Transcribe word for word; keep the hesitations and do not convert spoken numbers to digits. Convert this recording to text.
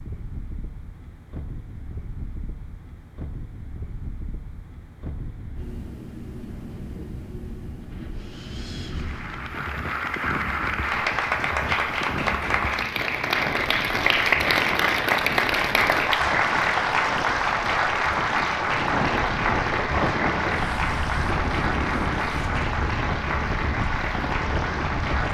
(no speech)